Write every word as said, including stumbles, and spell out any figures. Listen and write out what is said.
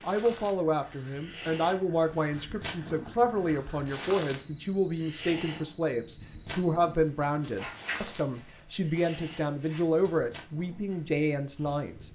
I will follow after him, and I will mark my inscription so cleverly upon your foreheads that you will be mistaken for slaves, who have been branded." Custom, she began to stand vigil over it, weeping day and night.